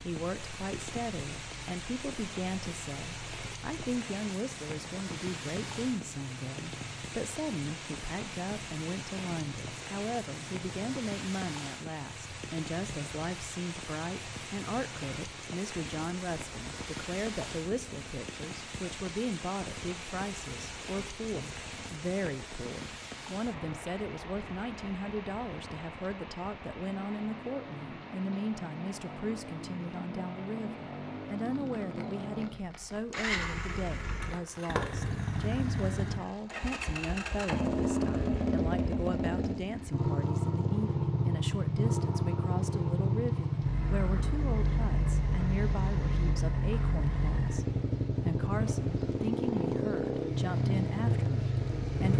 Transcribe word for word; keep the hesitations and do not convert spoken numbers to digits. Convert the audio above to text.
He worked quite steadily, and people began to say, "I think young Whistler is going to do great things someday." But suddenly he packed up and went to London. However, he began to make money at last, and just as life seemed bright, an art critic, Mister John Ruskin, declared that the Whistler pictures, which were being bought at big prices, were poor, very poor. One of them said it was worth nineteen hundred dollars to have heard the talk that went on in the courtroom. In the meantime, Mister Preuss continued on down the river, and unaware that we had encamped so early in the day, was lost. James was a tall, handsome young fellow at this time, and liked to go about to dancing parties in the evening. In a short distance we crossed a little rivulet, where were two old huts, and nearby were heaps of acorn hulls. And Carson, thinking me heard, jumped in after me, and